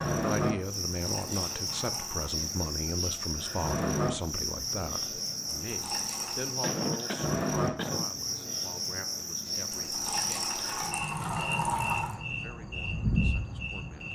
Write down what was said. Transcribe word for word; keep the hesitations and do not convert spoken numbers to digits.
The idea that a man ought not to accept a present of money unless from his father or somebody like that. Me, Fenwell Earl survived in silence while Grant was endeavoring to escape. Very warmly to send his court man